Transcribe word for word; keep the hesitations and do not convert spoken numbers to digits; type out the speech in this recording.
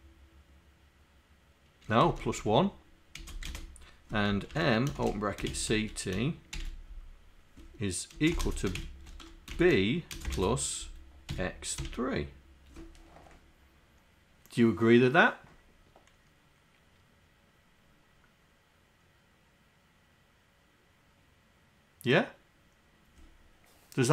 No, plus one. And M, open bracket C T, is equal to B plus X three. Do you agree with that? Yeah?